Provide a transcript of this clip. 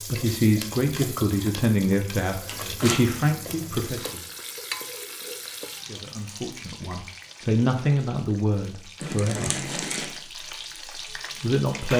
but he sees great difficulties attending the affair, which he frankly professes. The other unfortunate one. Say nothing about the word forever. Was it not plain?